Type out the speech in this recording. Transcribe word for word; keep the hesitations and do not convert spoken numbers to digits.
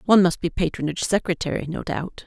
One must be patronage secretary, no doubt.